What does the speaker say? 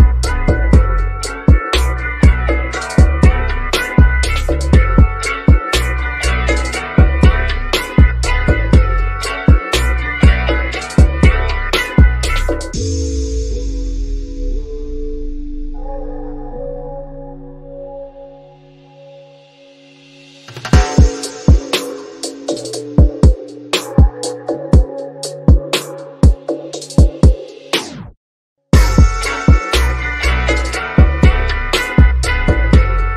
(no speech)